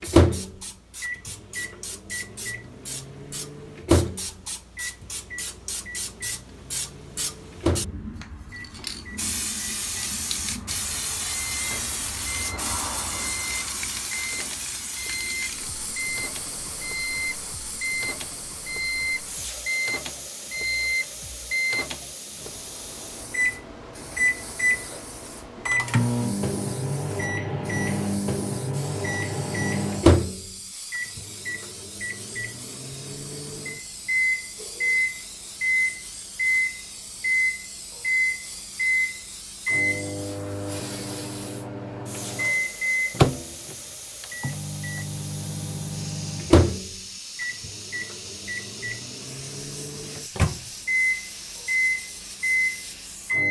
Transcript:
(no speech)